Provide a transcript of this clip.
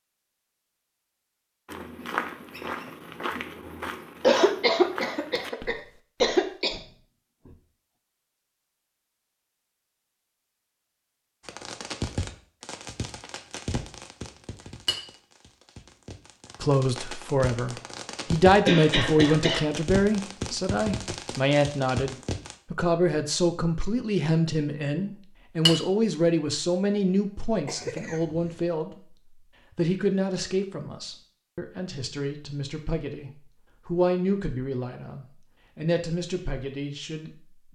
Closed forever. He died the night before he went to Canterbury, said I. My aunt nodded. Macabre had so completely hemmed him in, and was always ready with so many new points if an old one failed, that he could not escape from us, and history to Mr. Peggotty, who I knew could be relied on, and that to Mr. Peggotty should